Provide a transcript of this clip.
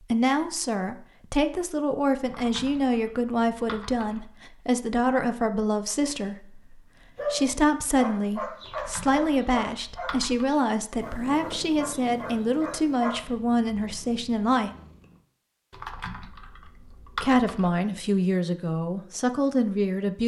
And now, sir, take this little orphan as you know your good wife would have done, as the daughter of our beloved sister." She stopped suddenly, slightly abashed, as she realized that perhaps she had said a little too much for one in her station in life. "Cat of mine, a few years ago, suckled and reared a